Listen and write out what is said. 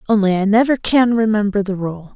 only I never can remember the rule.